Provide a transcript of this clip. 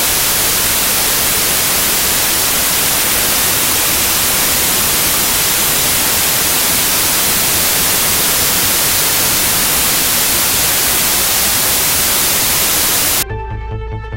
(no speech)